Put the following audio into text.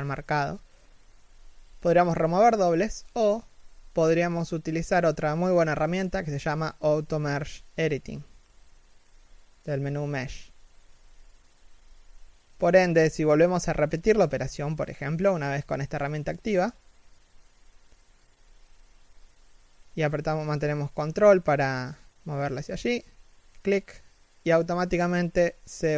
marcado. Podríamos remover dobles o podríamos utilizar otra muy buena herramienta que se llama Auto Merge Editing del menú Mesh. Por ende, si volvemos a repetir la operación, por ejemplo, una vez con esta herramienta activa, y mantenemos control para moverla hacia allí, clic, y automáticamente se